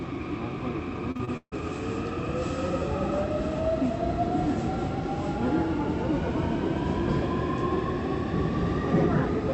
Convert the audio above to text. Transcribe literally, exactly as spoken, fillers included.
(no speech)